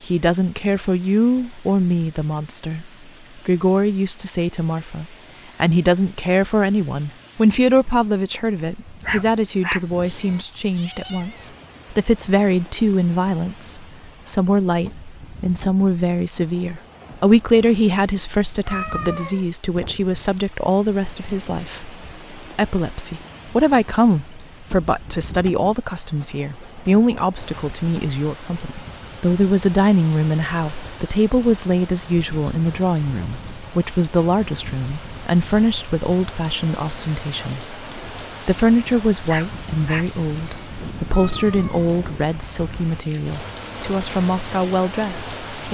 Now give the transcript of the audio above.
"He doesn't care for you or me, the monster," Grigori used to say to Marfa, "and he doesn't care for anyone." When Fyodor Pavlovitch heard of it, his attitude to the boy seemed changed at once. The fits varied too in violence. Some were light and some were very severe. A week later he had his first attack of the disease to which he was subject all the rest of his life: epilepsy. "What have I come for but to study all the customs here? The only obstacle to me is your company." Though there was a dining room in the house, the table was laid as usual in the drawing room, which was the largest room, and furnished with old-fashioned ostentation. The furniture was white and very old, upholstered in old red silky material, to us from Moscow well dressed,